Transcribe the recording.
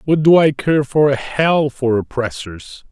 What do I care for hell for oppressors?